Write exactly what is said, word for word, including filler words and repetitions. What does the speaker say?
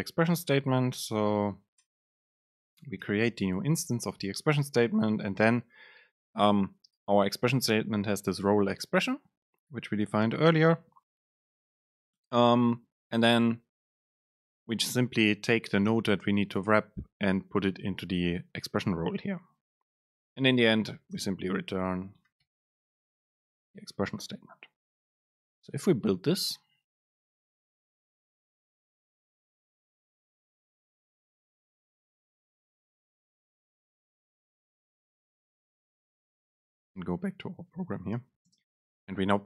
expression statement. So we create the new instance of the expression statement, and then um, our expression statement has this role expression, which we defined earlier. Um, and then we just simply take the node that we need to wrap and put it into the expression role here. And in the end, we simply return the expression statement. So if we build this, and go back to our program here, and we now